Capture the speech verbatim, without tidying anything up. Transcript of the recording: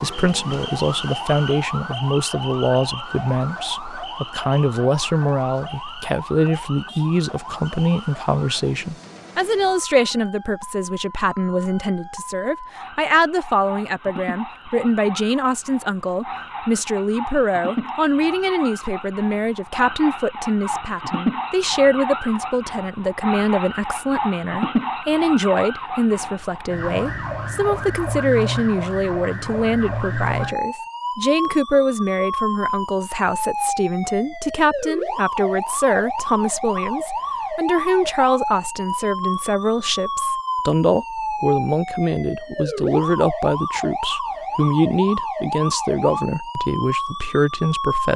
This principle is also the foundation of most of the laws of good manners, a kind of lesser morality calculated for the ease of company and conversation. As an illustration of the purposes which a patent was intended to serve, I add the following epigram, written by Jane Austen's uncle, Mister Lee Perot, on reading in a newspaper the marriage of Captain Foote to Miss Patten. They shared with the principal tenant the command of an excellent manner, and enjoyed, in this reflective way, some of the consideration usually awarded to landed proprietors. Jane Cooper was married from her uncle's house at Steventon to Captain, afterwards Sir, Thomas Williams, under whom Charles Austen served in several ships. Dundalk, where the monk commanded, was delivered up by the troops, who mutinied against their governor, which the Puritans professed